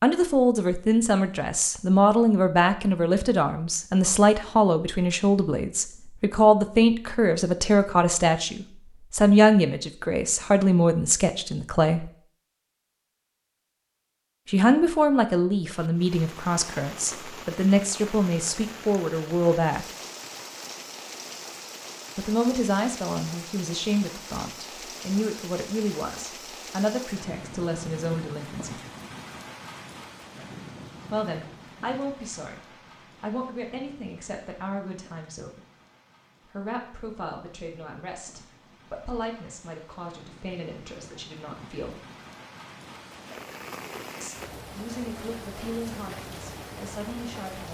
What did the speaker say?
Under the folds of her thin summer dress, the modelling of her back and of her lifted arms, and the slight hollow between her shoulder blades, recalled the faint curves of a terracotta statue, some young image of grace hardly more than sketched in the clay. She hung before him like a leaf on the meeting of cross-currents, that the next ripple may sweep forward or whirl back. But the moment his eyes fell on her, he was ashamed of the thought, and knew it for what it really was, another pretext to lessen his own delinquency. Well then, I won't be sorry. I won't regret anything except that our good time is over. Her rapt profile betrayed no unrest, but politeness might have caused her to feign an interest that she did not feel. Losing its look of appealing confidence, I suddenly sharpened